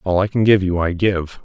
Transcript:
All I can give you, I give.